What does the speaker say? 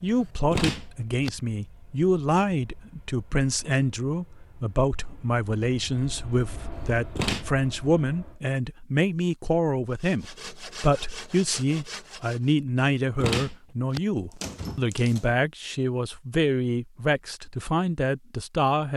You plotted against me. You lied to Prince Andrew about my relations with that French woman and made me quarrel with him. But you see, I need neither her nor you. When she came back, she was very vexed to find that the star